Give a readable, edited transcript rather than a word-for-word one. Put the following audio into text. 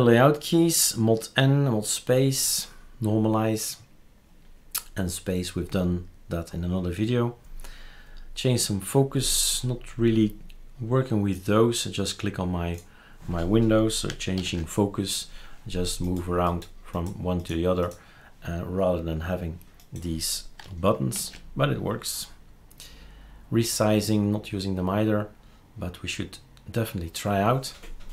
layout keys, mod n, mod space, normalize, and space. We've done that in another video. Change some focus, not really working with those. I just click on my windows, so changing focus, just move around from one to the other rather than having these buttons, but it works. Resizing, not using them either, but we should definitely try out.